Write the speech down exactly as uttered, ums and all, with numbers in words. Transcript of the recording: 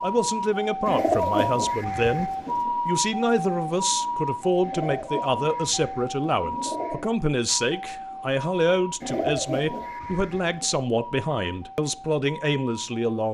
I wasn't living apart from my husband then. You see, neither of us could afford to make the other a separate allowance. For company's sake, I hollowed to Esme, who had lagged somewhat behind. I was plodding aimlessly along